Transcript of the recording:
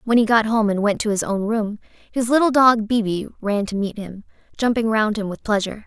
When he got home and went to his own room, his little dog Bibi ran to meet him, jumping around him with pleasure.